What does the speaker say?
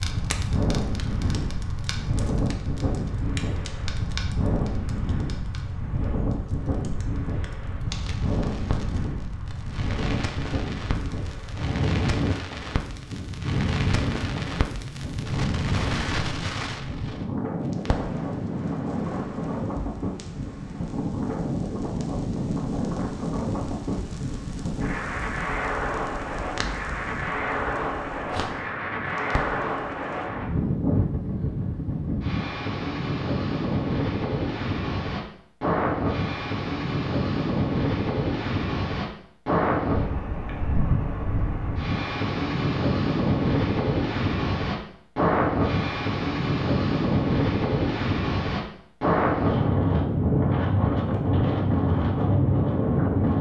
(no speech)